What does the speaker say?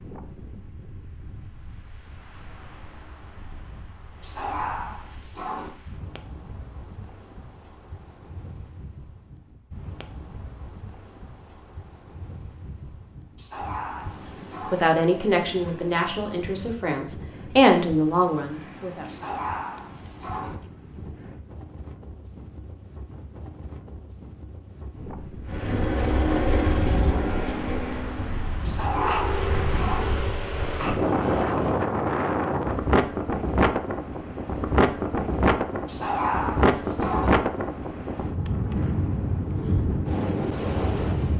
Without any connection with the national interests of France, and in the long run, without.